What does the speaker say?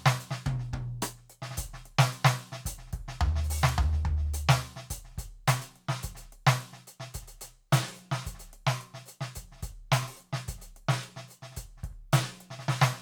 (no speech)